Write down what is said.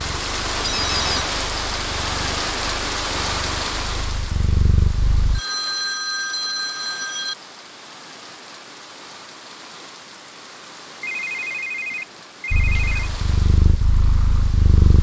(no speech)